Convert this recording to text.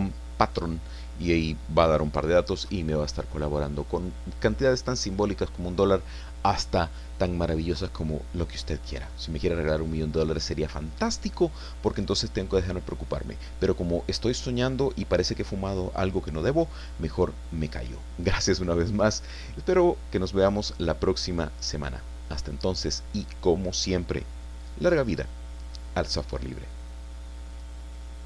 patrón, y ahí va a dar un par de datos y me va a estar colaborando con cantidades tan simbólicas como $1 hasta tan maravillosas como lo que usted quiera. Si me quiere regalar $1 millón sería fantástico, porque entonces tengo que dejar de preocuparme, pero como estoy soñando y parece que he fumado algo que no debo, mejor me callo. Gracias una vez más, espero que nos veamos la próxima semana. Hasta entonces, y como siempre, larga vida al software libre.